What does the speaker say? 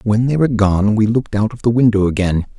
When they were gone, we looked out of the window again.